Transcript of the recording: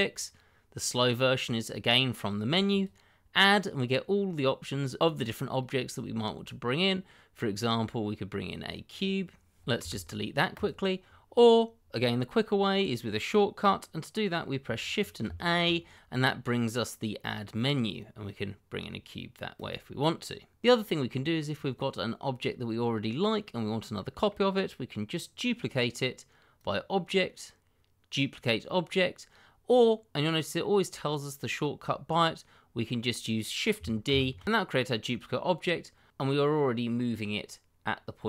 The slow version is again from the menu, add, and we get all the options of the different objects that we might want to bring in. For example, we could bring in a cube. Let's just delete that quickly. Or again, the quicker way is with a shortcut, and to do that we press Shift and A, and that brings us the add menu, and we can bring in a cube that way if we want to. The other thing we can do is if we've got an object that we already like and we want another copy of it, we can just duplicate it by object, duplicate object, or, and you'll notice it always tells us the shortcut by it, we can just use Shift and D, and that'll create our duplicate object, and we are already moving it at the point